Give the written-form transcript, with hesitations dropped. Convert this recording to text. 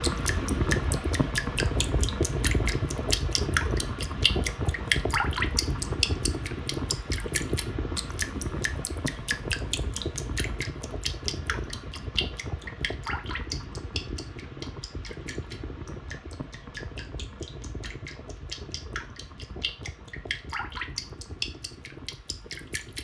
(no speech)